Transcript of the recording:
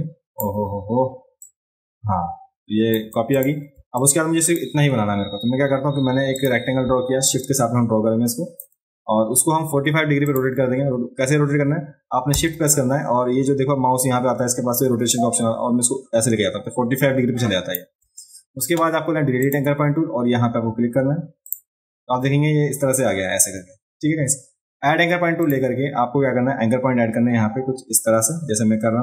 ओहो हाँ, ये कॉपी आ गई। अब उसके बाद मुझे सिर्फ इतना ही बनाना है मेरे को, तो मैं क्या करता हूँ कि मैंने एक रेक्टेंगल ड्रॉ किया, शिफ्ट के साथ में हम ड्रॉ करेंगे इसको, और उसको हम 45 डिग्री पे रोटेट कर देंगे। कैसे रोटेट करना है, आपने शिफ्ट प्रेस करना है और ये जो देखो माउस यहाँ पे आता है, इसके पास रोटेशन का ऑप्शन और मैं इसको ऐसे लेके जाता हूँ तो 45 डिग्री पे चले जाता है ये। उसके बाद आपको लेना डिलीट एंकर पॉइंट टूल और यहाँ पे आपको क्लिक करना है, तो आप देखेंगे ये इस तरह से आ गया है ऐसे करके। ठीक है, ऐड एंकर पॉइंट टूल लेकर के आपको क्या करना है, एंकर पॉइंट ऐड करना है यहाँ पे कुछ इस तरह से, जैसे मैं कर रहा हूँ।